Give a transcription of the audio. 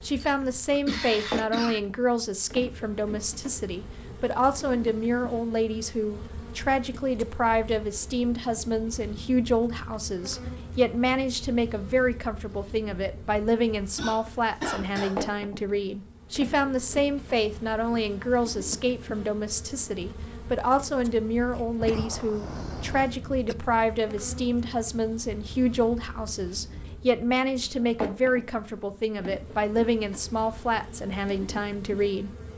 she found the same faith not only in girls escaped from domesticity but also in demure old ladies who, tragically deprived of esteemed husbands in huge old houses, yet managed to make a very comfortable thing of it by living in small flats and having time to read. She found the same faith not only in girls escaped from domesticity but also in demure old ladies who, tragically deprived of esteemed husbands in huge old houses, yet managed to make a very comfortable thing of it by living in small flats and having time to read.